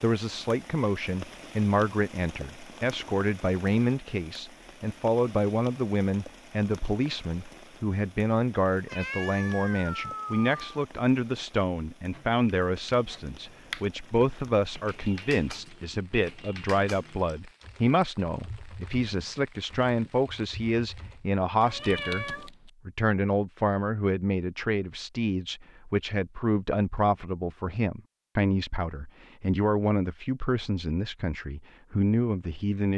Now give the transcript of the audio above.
There was a slight commotion, and Margaret entered, escorted by Raymond Case, and followed by one of the women and the policeman who had been on guard at the Langmore mansion. We next looked under the stone and found there a substance which both of us are convinced is a bit of dried up blood. He must know, if he's as slick as trying folks as he is in a hoss dicker, returned an old farmer who had made a trade of steeds which had proved unprofitable for him. Chinese powder, and you are one of the few persons in this country who knew of the heathenish